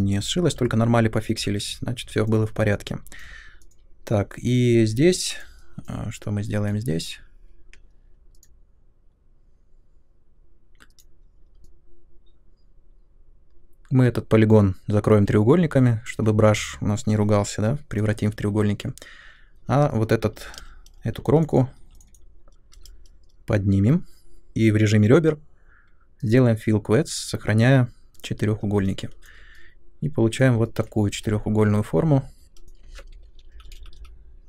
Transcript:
не сшилось, только нормали пофиксились, значит, все было в порядке. Так, и здесь, что мы сделаем здесь? Мы этот полигон закроем треугольниками, чтобы браш у нас не ругался, да, превратим в треугольники. А вот эту кромку поднимем и в режиме ребер сделаем fill quets, сохраняя четырехугольники. И получаем вот такую четырехугольную форму.